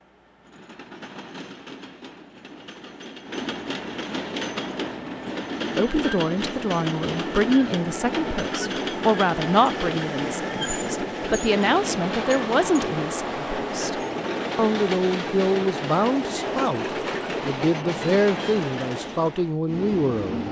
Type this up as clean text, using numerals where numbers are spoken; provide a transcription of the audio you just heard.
opened the door into the drawing room, bringing in the second post, or rather not bringing in the second post, but the announcement that there wasn't any second post. Uncle Old Bill was bound to spout. It did the fair thing by spouting when we were around.